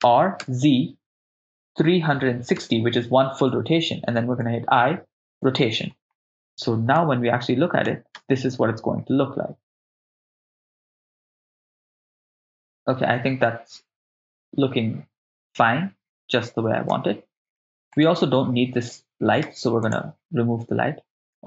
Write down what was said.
or Z 360, which is one full rotation, and then we're going to hit I, rotation. So now when we actually look at it, this is what it's going to look like. Okay, I think that's looking fine, just the way I want it. We also don't need this light, so we're going to remove the light.